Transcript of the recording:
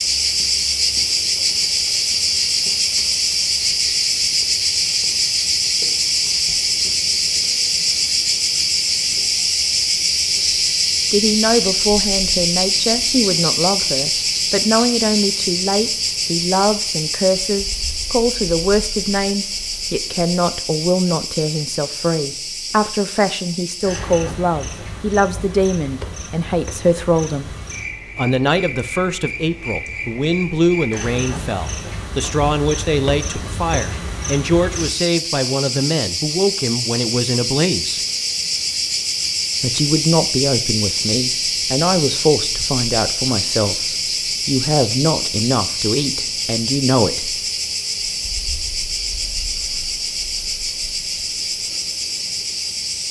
Did he know beforehand her nature, he would not love her, but knowing it only too late, he loves and curses, calls her the worst of names, yet cannot or will not tear himself free. After a fashion he still calls love. He loves the demon and hates her thraldom. On the night of the 1st of April, the wind blew and the rain fell. The straw in which they lay took fire, and George was saved by one of the men, who woke him when it was in a blaze. But you would not be open with me, and I was forced to find out for myself. You have not enough to eat, and you know it.